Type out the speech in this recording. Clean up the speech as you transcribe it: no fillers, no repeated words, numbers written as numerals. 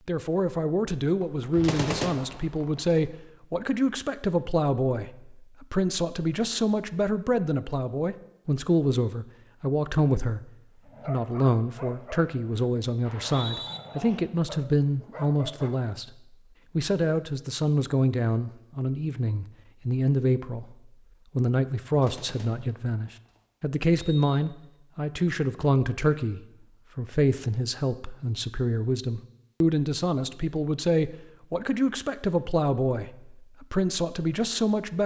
Therefore, if I were to do what was rude and dishonest, people would say, "What could you expect of a plowboy? A prince ought to be just so much better bred than a plowboy." When school was over, I walked home with her. Not alone, for Turkey was always on the other side. I think it must have been almost the last. We set out as the sun was going down on an evening in the end of April, when the nightly frosts had not yet vanished. Had the case been mine, I too should have clung to Turkey from faith in his help and superior wisdom. Rude and dishonest, people would say, "What could you expect of a plowboy? A prince ought to be just so much better